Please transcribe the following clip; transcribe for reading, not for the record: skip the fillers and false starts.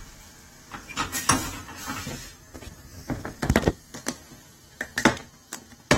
(no speech)